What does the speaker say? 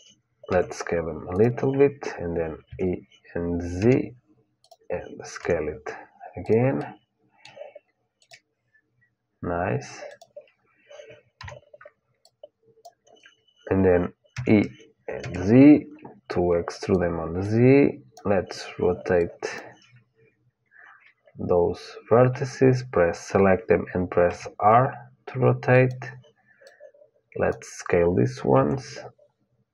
Let's scale them a little bit, and then E and Z, and scale it again. Nice. And then E and Z to extrude them on Z. Let's rotate those vertices, select them and press R to rotate. Let's scale these ones.